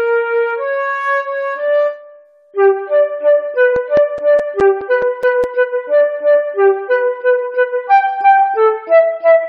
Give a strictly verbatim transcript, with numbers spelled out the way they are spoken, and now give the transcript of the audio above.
(no speech)